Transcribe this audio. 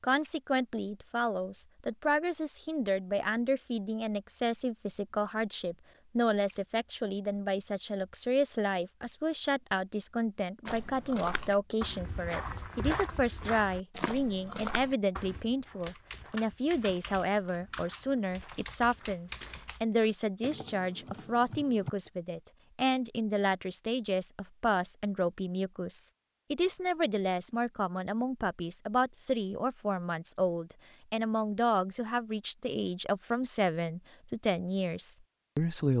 Consequently, it follows that progress is hindered by underfeeding and excessive physical hardship, no less effectually than by such a luxurious life as will shut out discontent by cutting off the occasion for it. It is at first dry, wringing, and evidently painful. In a few days, however, or sooner, it softens, and there is a discharge of frothy mucus with it, and, in the latter stages, of pus and ropy mucus. It is nevertheless more common among puppies about 3 or 4 months old, and among dogs who have reached the age of from 7 to 10 years. Seriously